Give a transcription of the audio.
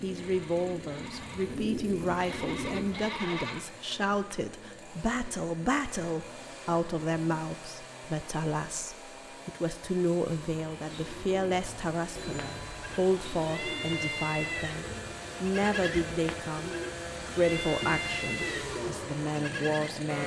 These revolvers, repeating rifles and ducking guns shouted, "Battle! Battle!" out of their mouths. But alas, it was to no avail that the fearless Tarasconer pulled forth and defied them. Never did they come, ready for action, as the man of war's men.